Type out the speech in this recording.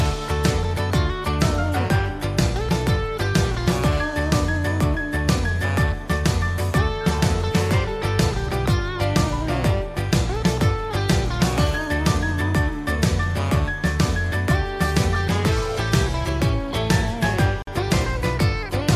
(no speech)